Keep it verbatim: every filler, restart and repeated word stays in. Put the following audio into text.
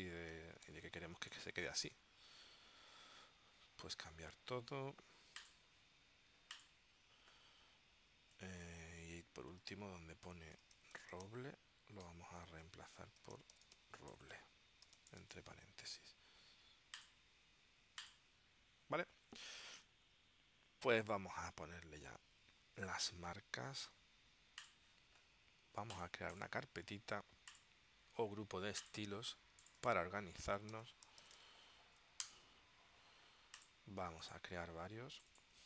y de, y de que queremos que, que se quede así. Pues cambiar todo. Eh, y por último, donde pone roble, lo vamos a reemplazar por roble, entre paréntesis. Vale, pues vamos a ponerle ya las marcas. Vamos a crear una carpetita o grupo de estilos para organizarnos. Vamos a crear varios.